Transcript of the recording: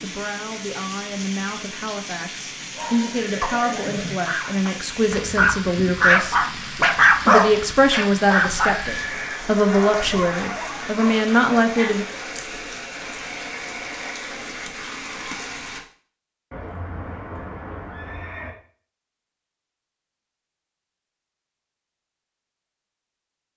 The brow, the eye, and the mouth of Halifax indicated a powerful intellect and an exquisite sense of the ludicrous, but the expression was that of a sceptic, of a voluptuary, of a man not likely to...